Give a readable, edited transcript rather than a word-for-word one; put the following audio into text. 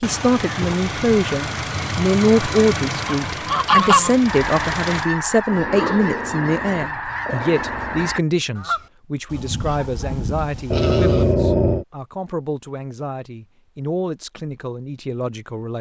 He started from an enclosure near North Audley Street and descended after having been 7 or 8 minutes in the air. Yet these conditions, which we describe as anxiety equivalents, are comparable to anxiety in all its clinical and etiological relations.